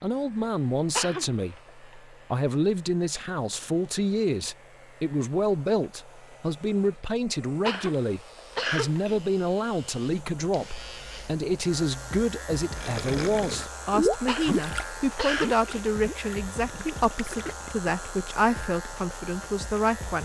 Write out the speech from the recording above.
An old man once said to me, "I have lived in this house 40 years. It was well built, has been repainted regularly, has never been allowed to leak a drop, and it is as good as it ever was," asked Mahina, who pointed out a direction exactly opposite to that which I felt confident was the right one.